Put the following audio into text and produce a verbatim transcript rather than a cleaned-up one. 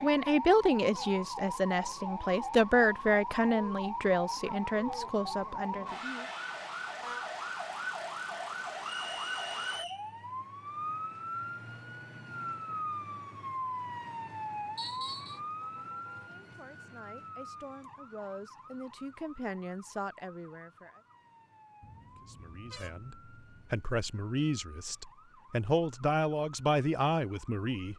When a building is used as a nesting place, the bird very cunningly drills the entrance close up under the ear. Towards night, a storm arose, and the two companions sought everywhere for it. Kiss Marie's hand, and press Marie's wrist, and hold dialogues by the eye with Marie,